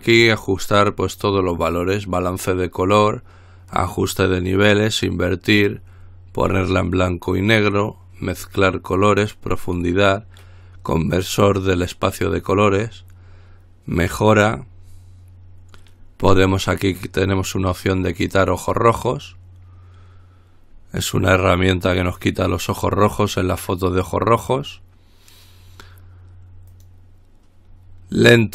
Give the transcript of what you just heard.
Aquí ajustar pues todos los valores, balance de color, ajuste de niveles, invertir, ponerla en blanco y negro, mezclar colores, profundidad, conversor del espacio de colores, mejora. Aquí tenemos una opción de quitar ojos rojos. Es una herramienta que nos quita los ojos rojos en las fotos de ojos rojos. Lente